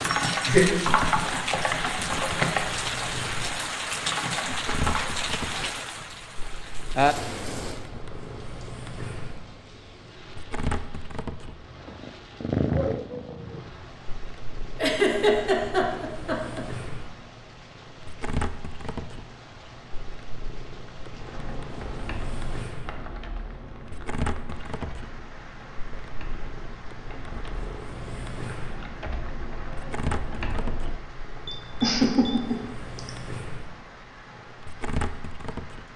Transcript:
(no speech)